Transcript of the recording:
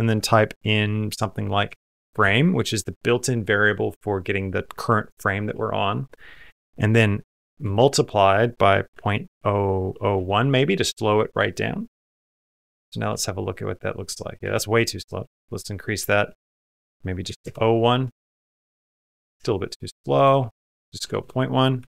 and then type in something like frame, which is the built-in variable for getting the current frame that we're on, and then multiplied by 0.001 maybe to slow it right down. So now let's have a look at what that looks like. Yeah, that's way too slow. Let's increase that, maybe just to 0.1. Still a bit too slow. Just go 0.1.